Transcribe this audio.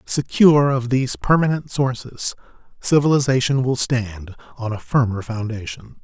Secure of these permanent sources, civilization will stand on a firmer foundation.